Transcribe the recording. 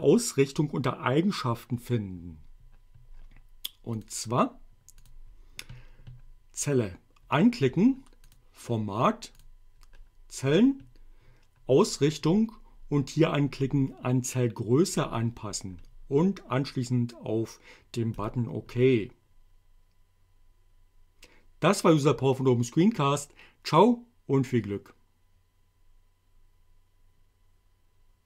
Ausrichtung unter Eigenschaften finden. Und zwar Zelle einklicken, Format, Zellen, Ausrichtung und hier anklicken, an Zellgröße anpassen und anschließend auf den Button OK. Das war User Power von Open Screencast. Ciao und viel Glück!